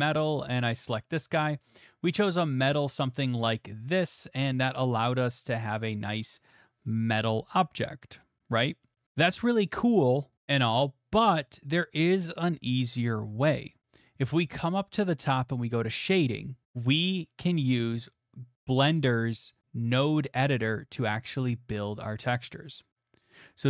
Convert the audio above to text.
metal and I select this guy. We chose a metal something like this, and that allowed us to have a nice metal object, right? That's really cool and all, but there is an easier way. If we come up to the top and we go to shading, we can use Blender's node editor to actually build our textures. So